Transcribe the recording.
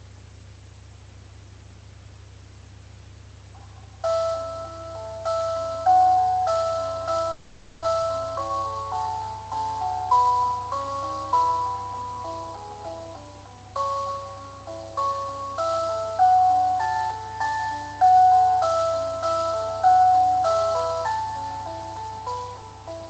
(no speech)